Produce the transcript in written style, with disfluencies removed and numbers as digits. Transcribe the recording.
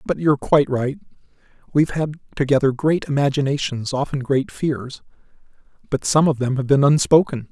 But you're quite right. We've had together great imaginations, often great fears. But some of them have been unspoken.